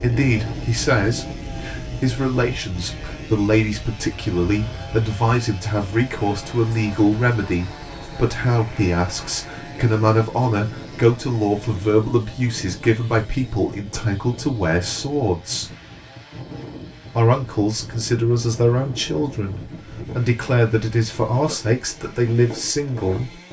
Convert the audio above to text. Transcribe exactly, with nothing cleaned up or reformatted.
Indeed, he says, his relations, the ladies particularly, advise him to have recourse to a legal remedy. But how, he asks, can a man of honour go to law for verbal abuses given by people entitled to wear swords? Our uncles consider us as their own children, and declare that it is for our sakes that they live single.